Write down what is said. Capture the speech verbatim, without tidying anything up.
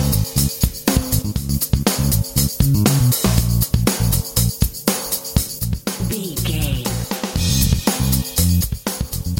(no speech)